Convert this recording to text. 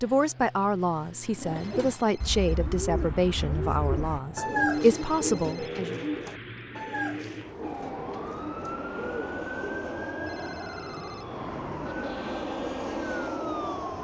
Divorce by our laws, he said, with a slight shade of disapprobation of our laws, is possible as you...